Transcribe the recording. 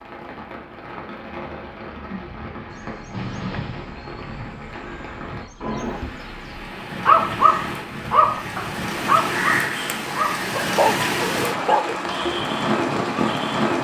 (no speech)